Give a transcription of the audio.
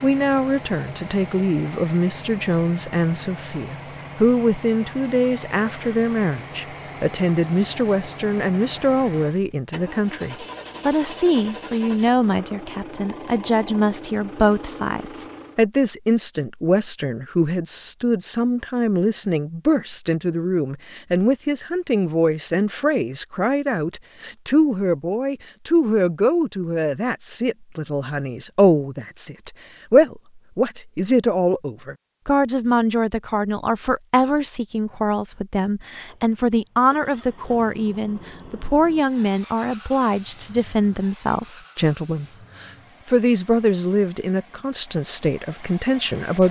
We now return to take leave of Mr. Jones and Sophia, who, within 2 days after their marriage, attended Mr. Western and Mr. Allworthy into the country. Let us see, for you know, my dear Captain, a judge must hear both sides. At this instant Western, who had stood some time listening, burst into the room, and with his hunting voice and phrase cried out, "To her, boy, to her, go to her, that's it, little honeys, oh, that's it. Well, what, is it all over?" Guards of Monsieur the Cardinal are forever seeking quarrels with them, and for the honor of the corps even, the poor young men are obliged to defend themselves. Gentlemen, for these brothers lived in a constant state of contention about